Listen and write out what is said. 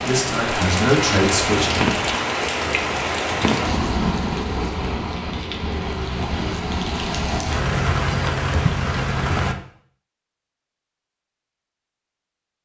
This type has no trade switching.